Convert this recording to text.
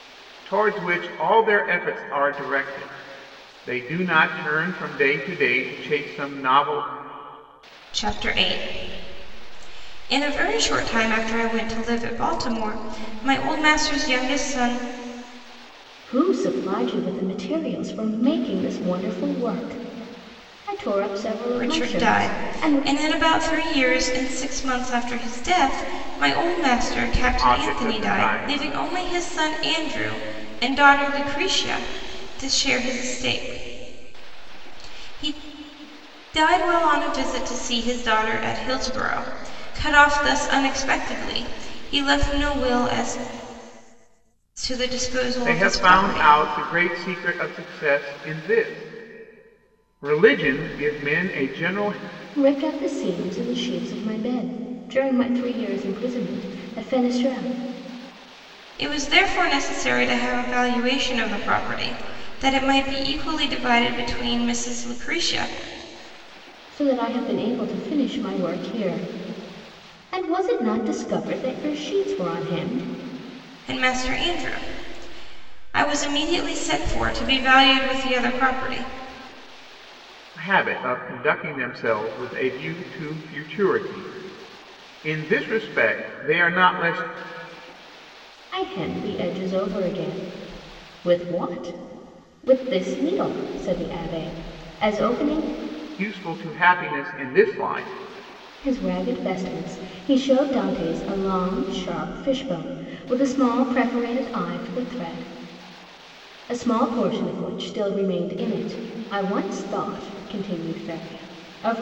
towards which all their efforts are directed. They do not turn from day to day to chase some novel. Chapter 8. In a very short time after I went to live at Baltimore, my old master's youngest son... Who supplied you with the materials for making this wonderful work? I tore up several of my shirts. Richard died, and in about 3 years and 6 months after his death, my old master, Captain Anthony, died, leaving only his son Andrew and daughter Lucretia to share his estate. He died while on a visit to see his daughter at Hillsborough. Cut off thus unexpectedly, he left no will as to the disposal of his property. They have found out the great secret of success in this. Religion gives men a general... Ripped out the seams and the sheets of my bed during my 3 years' imprisonment at Fenestrelle. It was therefore necessary to have a valuation of the property, that it might be equally divided between Mrs. Lucretia. So that I have been able to finish my work here. And was it not discovered that your sheets were unhemmed? And Master Andrew. I was immediately sent for to be valued with the other property. Habit of conducting themselves with a view to futurity. In this respect, they are not less... I hemmed the edges over again. With what? With this needle, said the Abbé, as opening... Useful to happiness in this life. His ragged vestments, he showed Dantes a long, sharp fishbone, with a small perforated eye for the thread. A small portion of which still remained in it. I once thought, continued Ferrier,